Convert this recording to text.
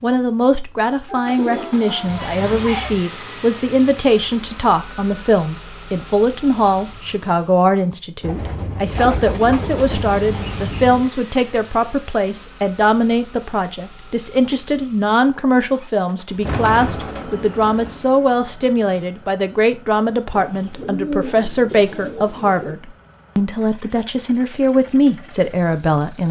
One of the most gratifying recognitions I ever received was the invitation to talk on the films in Fullerton Hall, Chicago Art Institute. I felt that once it was started, the films would take their proper place and dominate the project. Disinterested, non-commercial films to be classed with the dramas so well stimulated by the great drama department under Professor Baker of Harvard. "To let the Duchess interfere with me," said Arabella in